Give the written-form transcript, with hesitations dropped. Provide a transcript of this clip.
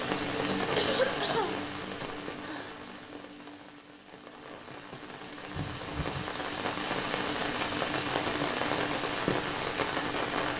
(no speech)